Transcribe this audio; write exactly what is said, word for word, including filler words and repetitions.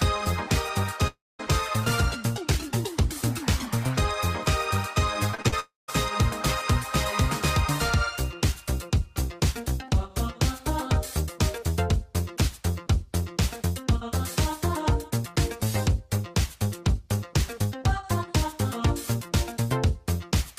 (no speech)